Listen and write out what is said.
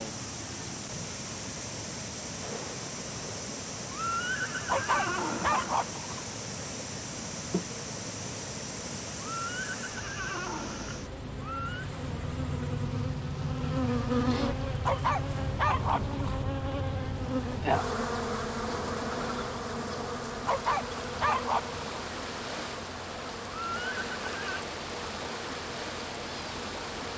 (no speech)